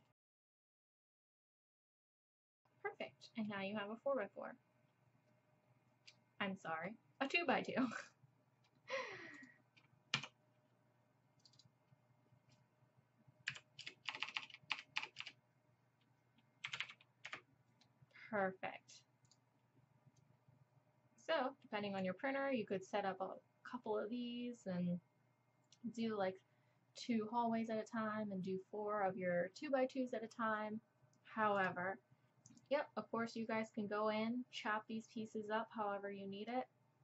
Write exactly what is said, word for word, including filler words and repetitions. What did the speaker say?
Perfect. And now you have a four by four. I'm sorry, a two by two. Perfect. So, depending on your printer, you could set up a couple of these and do like two hallways at a time and do four of your two by twos at a time. However, yep, of course you guys can go in, chop these pieces up however you need it.